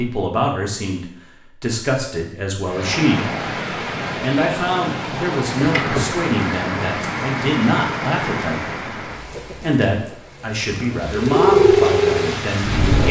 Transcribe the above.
People about her seemed disgusted as well as she, and I found there was no persuading them that I did not laugh at them, and that I should be rather mobbed by them than be